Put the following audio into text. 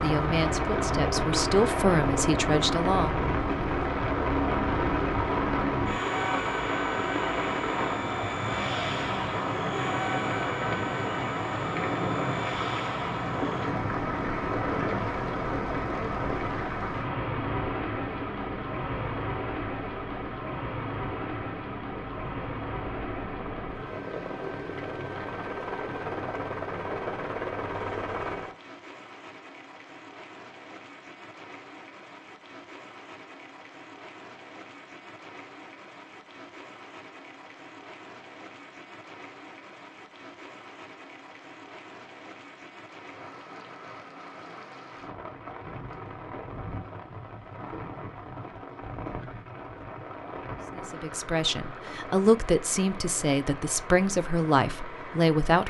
The young man's footsteps were still firm as he trudged along. Of expression, a look that seemed to say that the springs of her life lay without